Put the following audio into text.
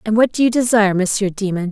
And what do you desire, Monsieur Demon?